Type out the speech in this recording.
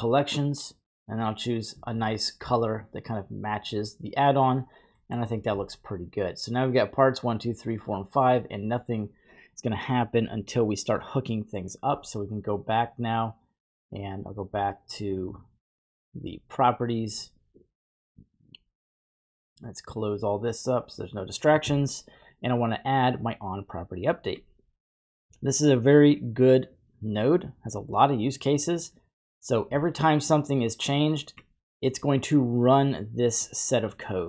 collections, and I'll choose a nice color that kind of matches the add-on, and I think that looks pretty good. So now we've got parts 1, 2, 3, 4, and 5, and nothing is going to happen until we start hooking things up. So we can go back now, and I'll go back to the properties. Let's close all this up so there's no distractions, and I want to add my on property update. This is a very good node, has a lot of use cases. So every time something is changed, it's going to run this set of code.